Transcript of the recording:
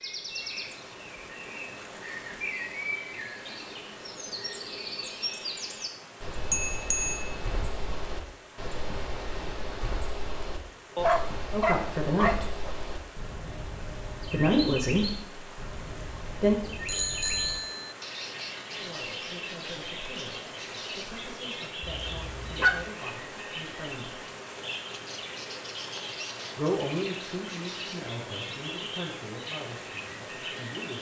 Open for the night. Good night, Lizzie. Then... Go only 2 weeks in Alpha into the country of harvesting, and you will